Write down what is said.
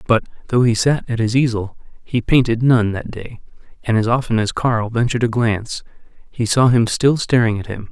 But though he sat at his easel, he painted none that day, and as often as Carl ventured a glance, he saw him still staring at him.